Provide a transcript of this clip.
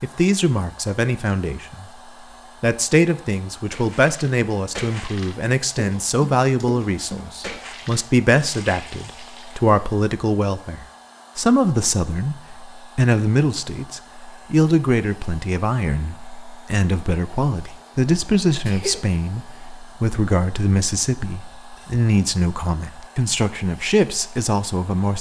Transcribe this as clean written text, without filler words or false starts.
If these remarks have any foundation, that state of things which will best enable us to improve and extend so valuable a resource must be best adapted to our political welfare. Some of the southern and of the middle states yield a greater plenty of iron, and of better quality. The disposition of Spain with regard to the Mississippi needs no comment. Construction of ships is also of a more